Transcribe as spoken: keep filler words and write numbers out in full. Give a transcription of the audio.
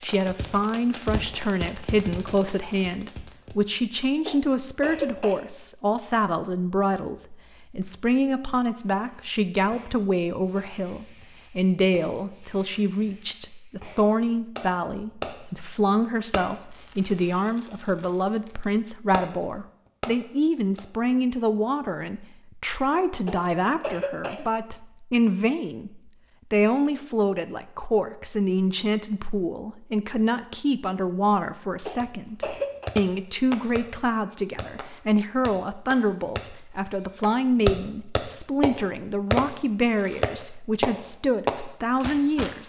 She had a fine fresh turnip hidden close at hand, which she changed into a spirited horse, all saddled and bridled, and springing upon its back she galloped away over hill and dale till she reached the thorny valley, and flung herself into the arms of her beloved Prince Ratibor. They even sprang into the water and tried to dive after her, but in vain. They only floated like corks in the enchanted pool, and could not keep under water for a second. Bring two great clouds together and hurl a thunderbolt after the flying maiden, splintering the rocky barriers which had stood a thousand years.